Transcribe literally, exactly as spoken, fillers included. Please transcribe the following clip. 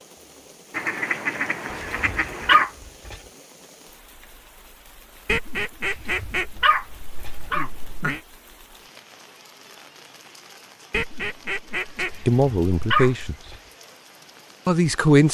Immoral implications. Are these coincidences?